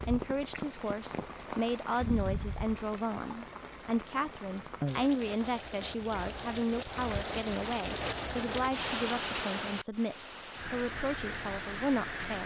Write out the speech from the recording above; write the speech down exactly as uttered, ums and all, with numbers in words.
encouraged his horse, made odd noises, and drove on; and Catherine, angry and vexed as she was, having no power of getting away, was obliged to give up the point and submit. Her reproaches, however, were not spared.